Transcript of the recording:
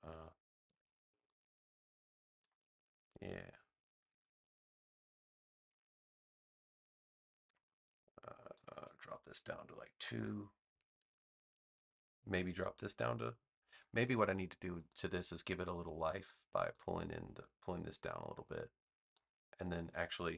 Yeah. Drop this down to like 2. Maybe drop this down to, maybe what I need to do to this is give it a little life by pulling this down a little bit. And then actually